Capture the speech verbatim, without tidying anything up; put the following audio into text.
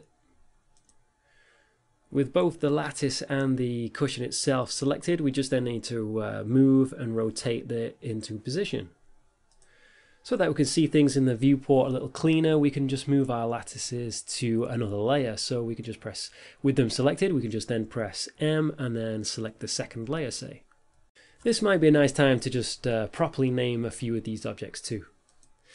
With both the lattice and the cushion itself selected, we just then need to uh, move and rotate it into position. So that we can see things in the viewport a little cleaner, we can just move our lattices to another layer. So we can just press, with them selected, we can just then press M and then select the second layer, say. This might be a nice time to just uh, properly name a few of these objects too.